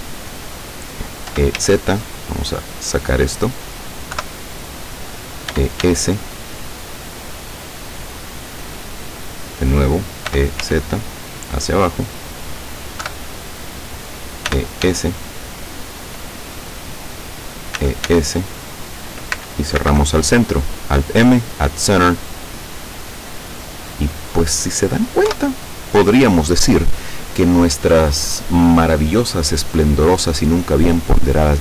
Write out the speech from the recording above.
Z, vamos a sacar esto, S, de nuevo Z hacia abajo, S, S, y cerramos al centro, Alt M, at center. Y pues si se dan cuenta, podríamos decir que nuestras maravillosas, esplendorosas y nunca bien ponderadas